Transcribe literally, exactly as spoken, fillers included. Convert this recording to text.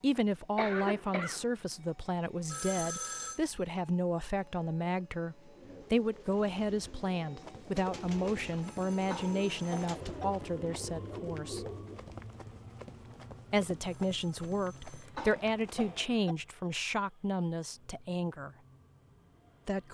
Even if all life on the surface of the planet was dead, this would have no effect on the Magter. They would go ahead as planned, without emotion or imagination enough to alter their set course. As the technicians worked, their attitude changed from shocked numbness to anger. That